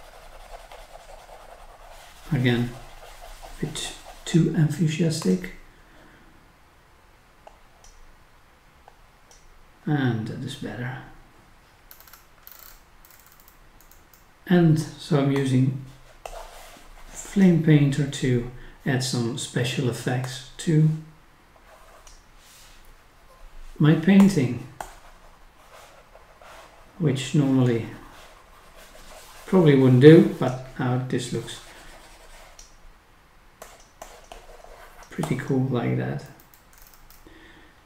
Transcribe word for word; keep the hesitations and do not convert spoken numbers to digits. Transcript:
Again, a bit too enthusiastic. And that is better. And so I'm using Flame Painter to add some special effects to my painting, which normally probably wouldn't do, but now this looks pretty cool like that.